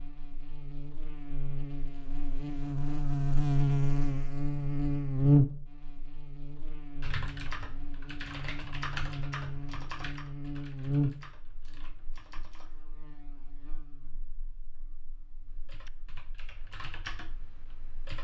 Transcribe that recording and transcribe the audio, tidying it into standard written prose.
(no speech)